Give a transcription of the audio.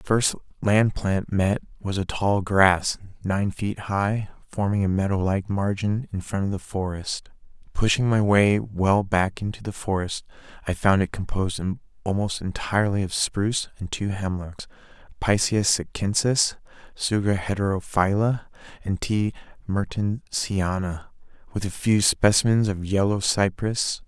First land plant met was a tall grass, 9 feet high, forming a meadow-like margin in front of the forest. Pushing my way well back into the forest, I found it composed almost entirely of spruce and 2 hemlocks, Picea sitchensis, Tsuga heterophylla, and T. mertensiana, with a few specimens of yellow cypress